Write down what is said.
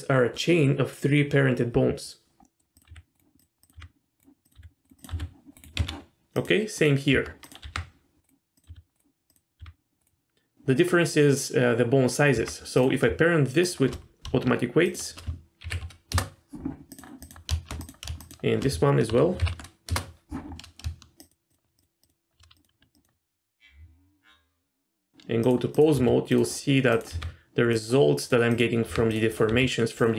are a chain of 3 parented bones. Okay, same here. The difference is the bone sizes. So if I parent this with automatic weights, and this one as well, and go to pose mode, you'll see that the results that I'm getting from the deformations from